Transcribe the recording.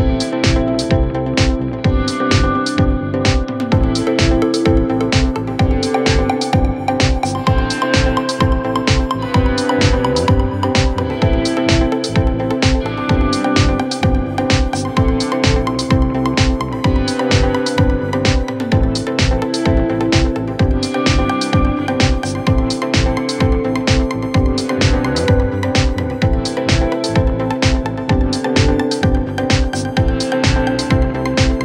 (no speech)